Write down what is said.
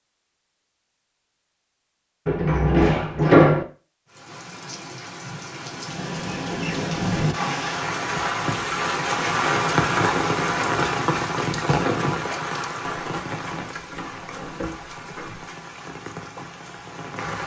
(no speech)